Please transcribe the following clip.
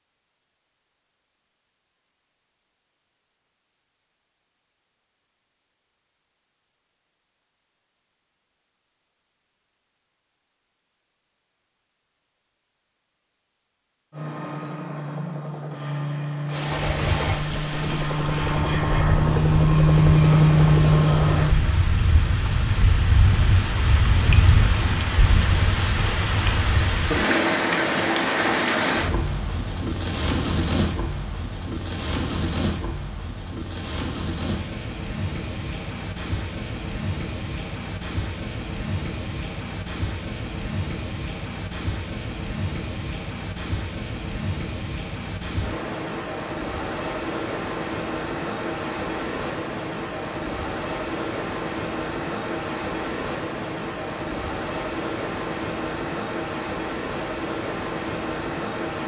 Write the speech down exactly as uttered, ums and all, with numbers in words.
(no speech)